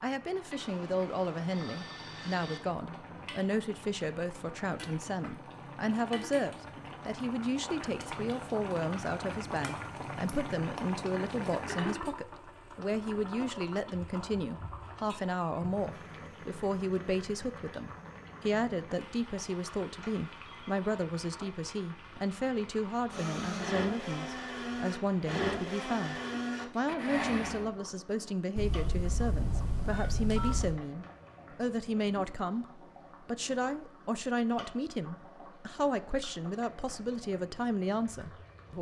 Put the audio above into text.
I have been fishing with old Oliver Henley, now with God, a noted fisher both for trout and salmon, and have observed that he would usually take 3 or 4 worms out of his bag and put them into a little box in his pocket, where he would usually let them continue half an hour or more before he would bait his hook with them. He added that deep as he was thought to be, my brother was as deep as he, and fairly too hard for him at his own reckonings, as one day it would be found. My aunt mentioned Mr. Lovelace's boasting behaviour to his servants. Perhaps he may be so mean. Oh, that he may not come! But should I, or should I not meet him? How I question without possibility of a timely answer.